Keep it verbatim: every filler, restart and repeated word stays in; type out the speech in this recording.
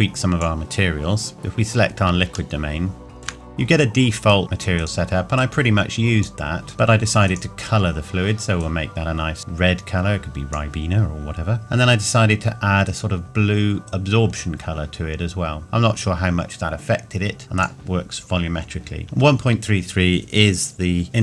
tweak some of our materials. If we select our liquid domain, you get a default material setup, and I pretty much used that, but I decided to color the fluid, so we'll make that a nice red color. It could be Ribena or whatever. And then I decided to add a sort of blue absorption color to it as well. I'm not sure how much that affected it, and that works volumetrically. one point three three is the